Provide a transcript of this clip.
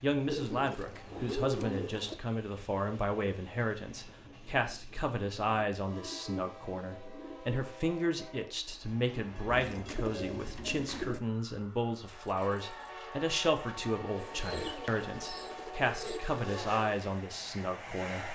Young Mrs. Ladbruk, whose husband had just come into the farm by way of inheritance, cast covetous eyes on this snug corner, and her fingers itched to make it bright and cosy with chintz curtains and bowls of flowers and a shelf or two of old china.